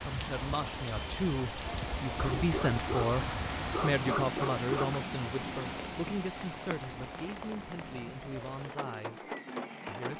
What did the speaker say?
From Mafia 2, you could be sent for. Smerdukov muttered, almost in a whisper, looking disconcerted, but gazing intently into Ivan's eyes. Very